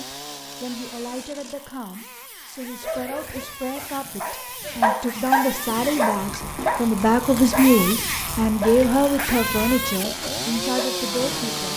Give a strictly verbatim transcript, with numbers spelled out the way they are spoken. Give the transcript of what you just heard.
Then he alighted at the khan, so he spread out his prayer carpet and took down the saddlebags from the back of his mule and gave her with her furniture in charge of the doorkeeper.